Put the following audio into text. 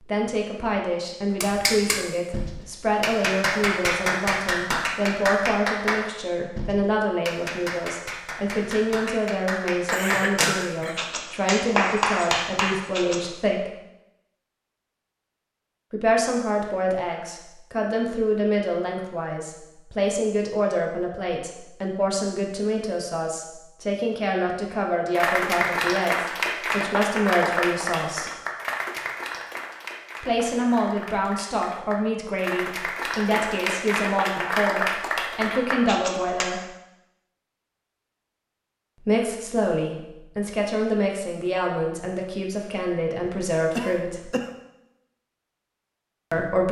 Then take a pie dish and without greasing it, spread a layer of noodles on the bottom, then pour part of the mixture, then another layer of noodles, and continue until there remains no more material, trying to have the tart at least 1 inch thick. Prepare some hard-boiled eggs. Cut them through the middle lengthwise. Place in good order upon a plate, and pour some good tomato sauce, taking care not to cover the upper part of the egg, which must emerge from the sauce. Place in a mold with brown stock or meat gravy, in that case use a mold with cold, and cook in double boiler. Mix slowly, and scatter on the mixing the almonds and the cubes of candied and preserved fruit. Or